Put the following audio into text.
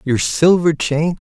Your silver chain?